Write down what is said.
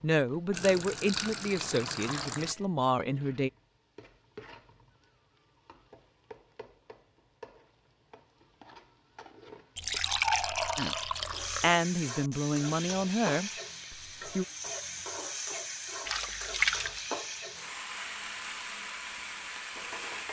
No, but they were intimately associated with Miss Lamar in her day. And he's been blowing money on her.